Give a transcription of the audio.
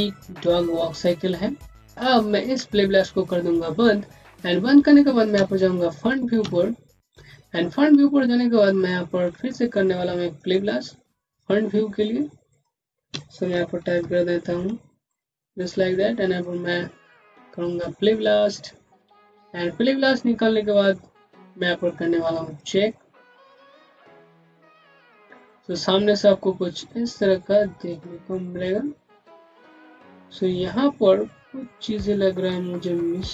Dog walk cycle है। अब मैं इस प्ले ब्लास्ट को कर दूंगा बंद एंड बंद करने के बाद मैं यहाँ पर जाऊंगा फ्रंट व्यू पर एंड फ्रंट व्यू पर जाने के बाद मैं यहाँ पर फिर से करने वाला हूँ एक प्ले ब्लास्ट फ्रंट व्यू के लिए। सो मैं यहाँ पर टाइप कर देता हूँ जस्ट लाइक दैट एंड यहाँ पर मैं करूँगा play blast and play blast निकालने के बाद मैं यहाँ पर करने वाला हूँ चेक। तो सामने से आपको कुछ इस तरह का देखने को मिलेगा। सो यहाँ पर कुछ चीजें लग रहा है मुझे मिस